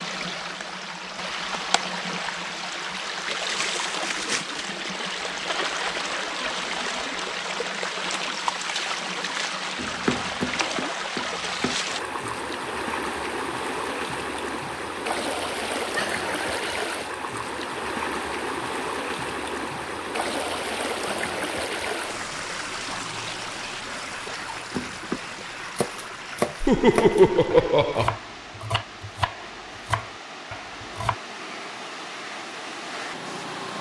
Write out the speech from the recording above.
(no speech)